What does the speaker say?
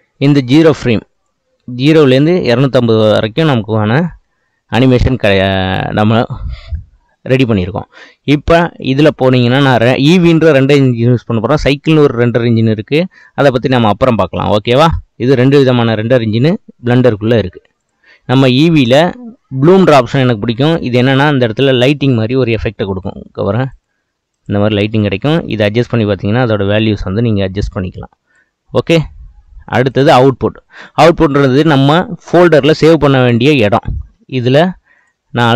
இந்த zero frame 0லேருந்து 250 வரைக்கும் நமக்கான அனிமேஷன் நம்ம ரெடி பண்ணியிருக்கோம். இப்போ இதில் போனீங்கன்னா நான் ஈவின்ற 2 இன்ஜின் யூஸ் பண்ண போகிறோம். சைக்கிள்னு ஒரு ரெண்டர் இன்ஜின் இருக்குது, அதை பற்றி நம்ம அப்புறம் பார்க்கலாம். ஓகேவா? இது 2 விதமான ரெண்டர் இன்ஜின் பிளண்டருக்குள்ளே இருக்குது. நம்ம ஈவியில் ப்ளூம்ன்ற ஆப்ஷன் எனக்கு பிடிக்கும். இது என்னென்னா இந்த இடத்துல லைட்டிங் மாதிரி ஒரு எஃபெக்டை கொடுக்கும். கவரேன், இந்த மாதிரி லைட்டிங் கிடைக்கும். இதை அட்ஜஸ்ட் பண்ணி பார்த்தீங்கன்னா அதோட வேல்யூஸ் வந்து நீங்கள் அட்ஜஸ்ட் பண்ணிக்கலாம். ஓகே, அடுத்தது அவுட்புட்ன்றது நம்ம ஃபோல்டரில் சேவ் பண்ண வேண்டிய இடம். இதில் நான்